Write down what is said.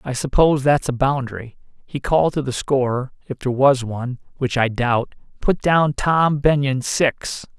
I suppose that's a boundary. He called to the scorer, if there was one, which I doubt, "Put down Tom Benyon 6."